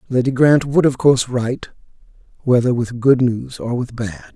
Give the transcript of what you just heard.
Lady Grant would, of course, write, whether with good news or with bad.